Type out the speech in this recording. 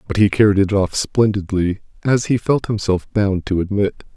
but he carried it off splendidly, as he felt himself bound to admit.